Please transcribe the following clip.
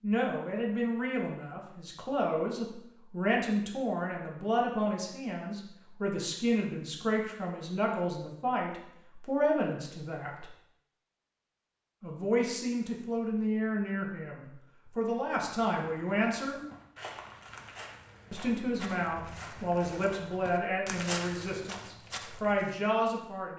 No, it had been real enough. His clothes, rent and torn, and the blood upon his hands, where the skin had been scraped from his knuckles in the fight, bore evidence to that. A voice seemed to float in the air near him. "For the last time, will you answer?" Pushed into his mouth while his lips bled in their resistance, pried jaws apart